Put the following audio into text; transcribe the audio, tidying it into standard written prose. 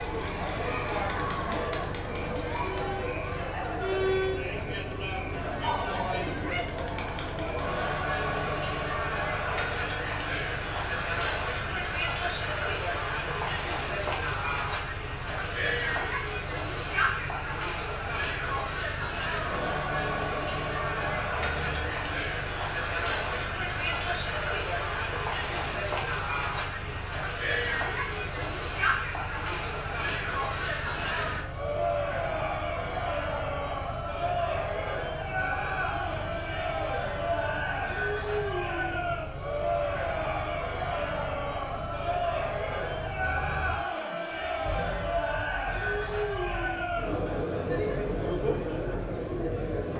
(no speech)